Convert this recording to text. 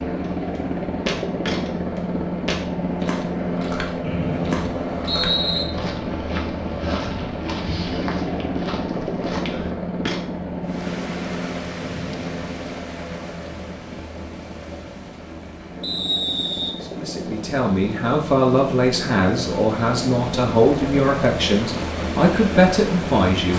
Explicitly tell me how far Lovelace has or has not a hold in your affections, I could better advise you.